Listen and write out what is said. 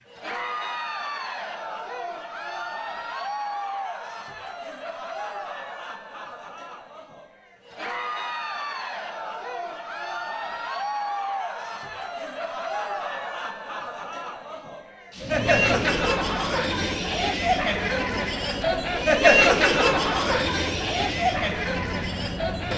(no speech)